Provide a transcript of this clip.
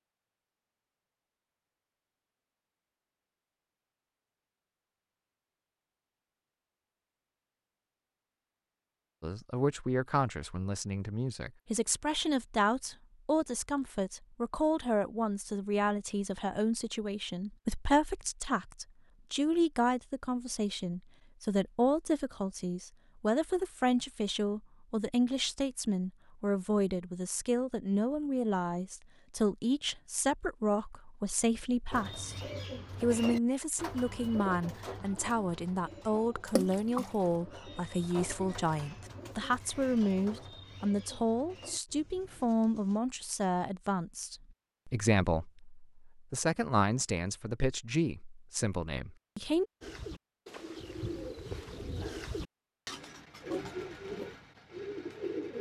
Of which we are conscious when listening to music. His expression of doubt or discomfort recalled her at once to the realities of her own situation. With perfect tact, Julie guided the conversation so that all difficulties, whether for the French official or the English statesman, were avoided with a skill that no one realized till each separate rock was safely passed. He was a magnificent-looking man and towered in that old colonial hall like a youthful giant. The hats were removed, and the tall, stooping form of Montresor advanced. Example. The second line stands for the pitch G, simple name.